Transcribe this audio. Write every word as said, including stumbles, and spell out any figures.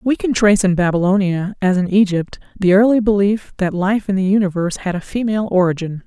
We can trace in Babylonia, as in Egypt, the early belief that life in the universe had a female origin.